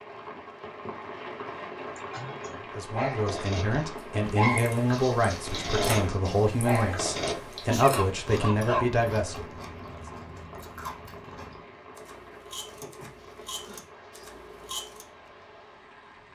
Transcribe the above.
As one of those inherent and inalienable rights which pertain to the whole human race, and of which they can never be divested.